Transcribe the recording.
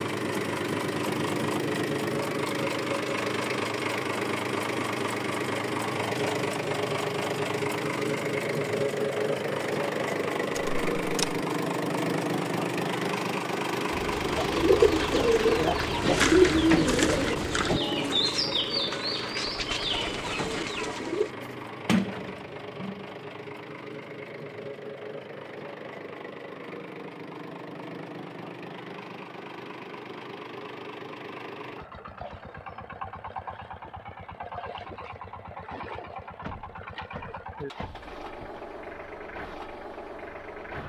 (no speech)